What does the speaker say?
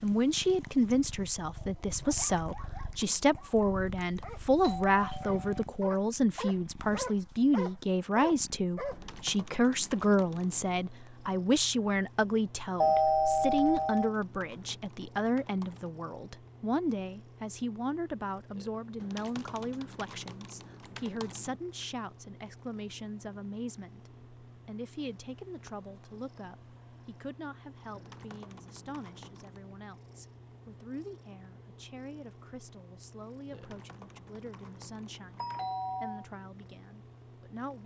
And when she had convinced herself that this was so, she stepped forward and, full of wrath over the quarrels and feuds Parsley's beauty gave rise to, she cursed the girl and said, "I wish you were an ugly toad, sitting under a bridge at the other end of the world." One day, as he wandered about absorbed in melancholy reflections, he heard sudden shouts and exclamations of amazement, and if he had taken the trouble to look up, he could not have helped being as astonished as everyone else. For through the air a chariot of crystal was slowly approaching which glittered in the sunshine, and the trial began. But not